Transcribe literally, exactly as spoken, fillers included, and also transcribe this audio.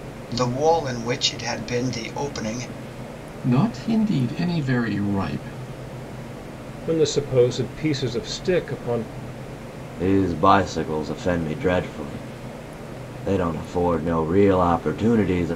The wall in which it had been the opening. Not indeed any very ripe. When the supposed pieces of stick upon... These bicycles offend me dreadfully. They don't afford no real opportunities